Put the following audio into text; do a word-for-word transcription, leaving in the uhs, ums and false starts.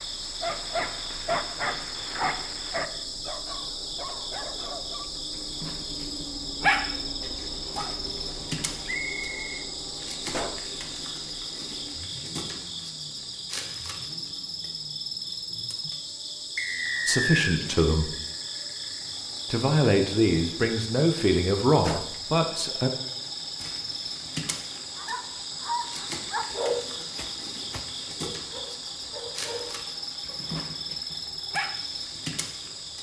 Sufficient to them. To violate these brings no feeling of wrong, but a